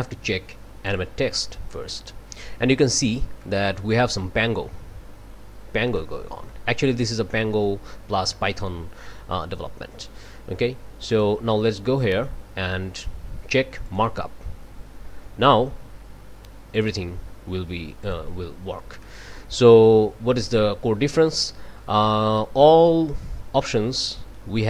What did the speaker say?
have to check animate text first, and you can see that we have some Pango going on. Actually, this is a Pango plus Python development. Okay, so now let's go here and check markup. Now everything will work. So what is the core difference? All options we